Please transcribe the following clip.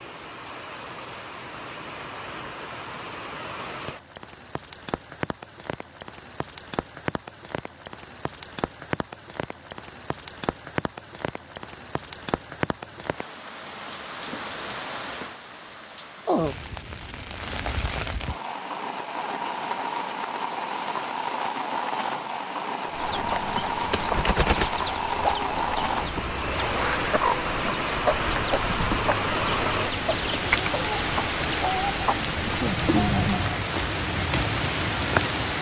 Oh.